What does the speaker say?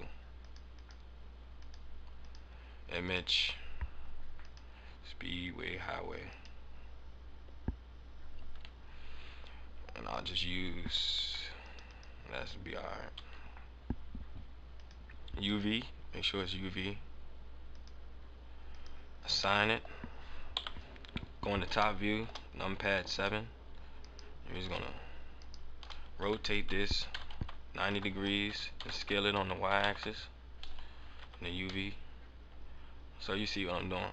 image Speedway Highway, and I'll just use, that's be alright, UV, make sure it's UV, assign it, go in the top view, numpad 7, you're just gonna rotate this 90 degrees and scale it on the y-axis and the UV, so you see what I'm doing.